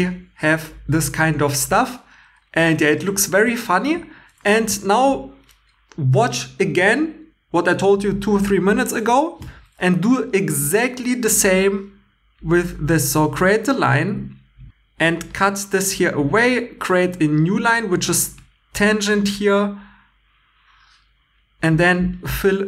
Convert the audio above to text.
have this kind of stuff, and yeah, it looks very funny. And now watch again what I told you 2 or 3 minutes ago and do exactly the same with this. So create a line and cut this here away, create a new line which is tangent here, and then fill